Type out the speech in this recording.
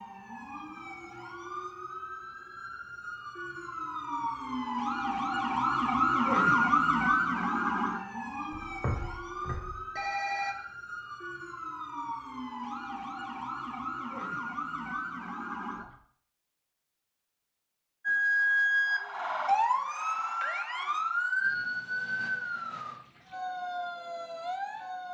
(no speech)